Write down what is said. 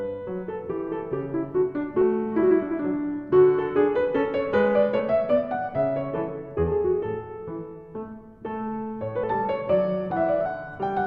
(no speech)